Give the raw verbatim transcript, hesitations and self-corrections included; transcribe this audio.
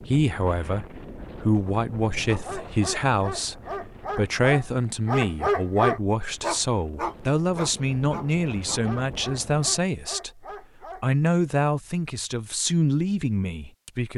He, however, who whitewasheth his house, betrayeth unto me a whitewashed soul. Thou lovest me not nearly so much as thou sayest. I know thou thinkest of soon leaving me, because